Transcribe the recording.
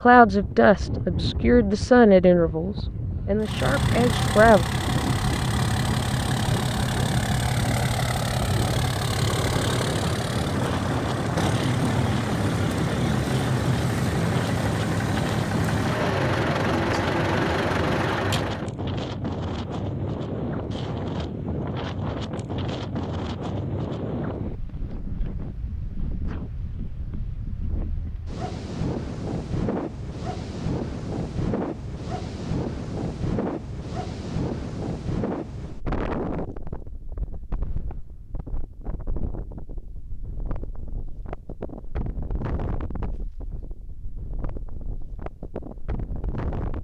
Clouds of dust obscured the sun at intervals, and the sharp-edged gravel